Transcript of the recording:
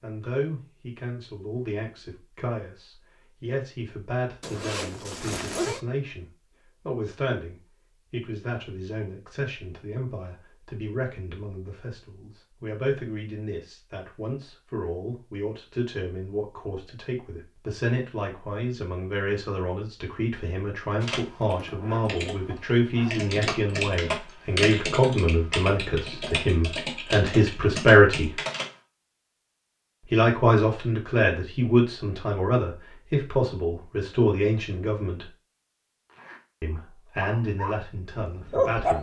And though he cancelled all the acts of Caius, yet he forbade the day of his assassination, notwithstanding it was that of his own accession to the empire to be reckoned among the festivals. We are both agreed in this, that once for all we ought to determine what course to take with it. The Senate likewise, among various other honours, decreed for him a triumphal arch of marble with trophies in the Appian way, and gave the cognomen of Germanicus to him and his prosperity. He likewise often declared that he would some time or other, if possible, restore the ancient government, and in the Latin tongue forbade him